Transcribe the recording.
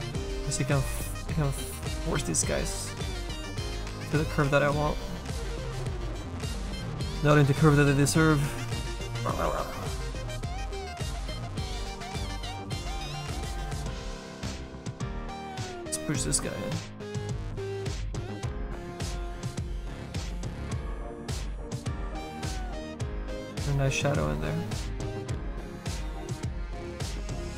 Because you can force these guys to the curve that I want. Not into the curve that they deserve. Let's push this guy in. Nice shadow in there.